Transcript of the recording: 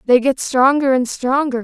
They get stronger and stronger.